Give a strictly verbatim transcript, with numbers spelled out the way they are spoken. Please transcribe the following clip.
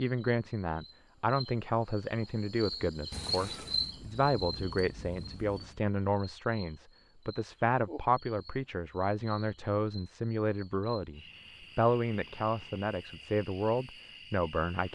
Even granting that, I don't think health has anything to do with goodness, of course. It's valuable to a great saint to be able to stand enormous strains, but this fad of popular preachers rising on their toes in simulated virility, bellowing that calisthenics would save the world? No, Byrne, I